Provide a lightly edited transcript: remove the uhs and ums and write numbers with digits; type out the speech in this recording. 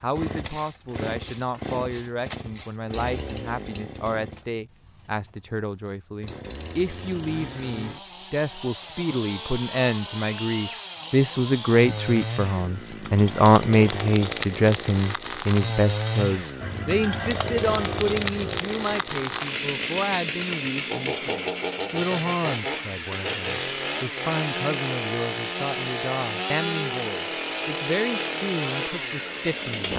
How is it possible that I should not follow your directions when my life and happiness are at stake? Asked the turtle joyfully. If you leave me, death will speedily put an end to my grief. This was a great treat for Hans, and his aunt made haste to dress him in his best clothes. They insisted on putting me through my paces before I had been relieved from the cold. Little Hans, cried one of them, this fine cousin of yours has gotten your dog. Damn boy. It's very soon I took to stiffening.